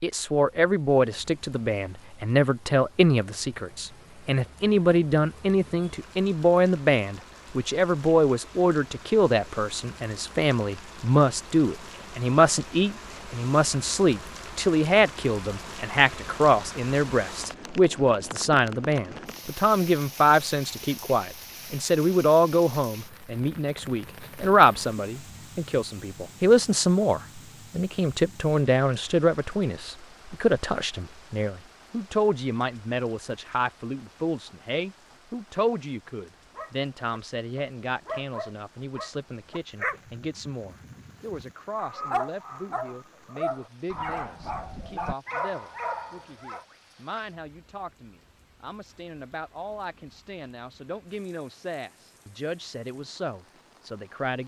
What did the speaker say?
It swore every boy to stick to the band and never tell any of the secrets. And if anybody done anything to any boy in the band, whichever boy was ordered to kill that person and his family must do it. And he mustn't eat and he mustn't sleep till he had killed them and hacked a cross in their breasts, which was the sign of the band. But Tom gave him 5 cents to keep quiet and said we would all go home and meet next week and rob somebody and kill some people. He listened some more. Then he came tiptoeing down and stood right between us. We could have touched him, nearly. Who told you mightn't meddle with such highfalutin foolishness, hey? Who told you could? Then Tom said he hadn't got candles enough and he would slip in the kitchen and get some more. There was a cross in the left boot heel made with big nails to keep off the devil. Looky here. Mind how you talk to me. I'm a-standing about all I can stand now, so don't give me no sass. The judge said it was so they cried again.